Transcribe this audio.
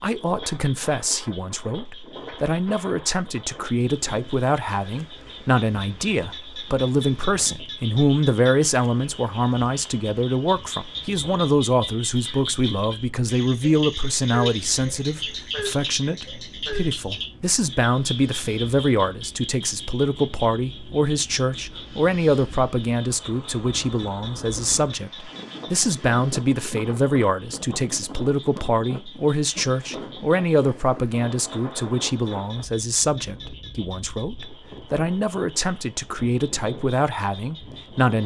"I ought to confess," he once wrote, "that I never attempted to create a type without having, not an idea, but a living person, in whom the various elements were harmonized together to work from." He is one of those authors whose books we love because they reveal a personality sensitive, affectionate, pitiful. This is bound to be the fate of every artist who takes his political party, or his church, or any other propagandist group to which he belongs as his subject. This is bound to be the fate of every artist who takes his political party, or his church, or any other propagandist group to which he belongs as his subject. He once wrote that I never attempted to create a type without having, not an